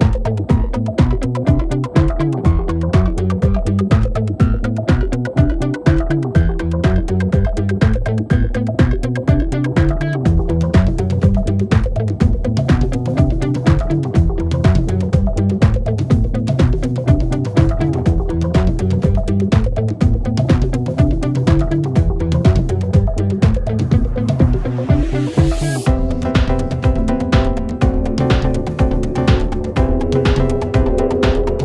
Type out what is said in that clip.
(no speech)